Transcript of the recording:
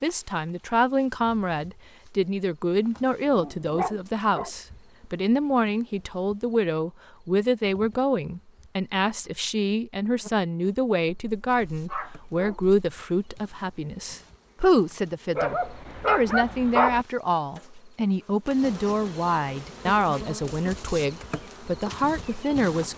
This time the travelling comrade did neither good nor ill to those of the house, but in the morning he told the widow whither they were going, and asked if she and her son knew the way to the garden where grew the fruit of happiness. "Pooh!" said the fiddler, "there is nothing there after all," and he opened the door wide, gnarled as a winter twig, but the heart within her was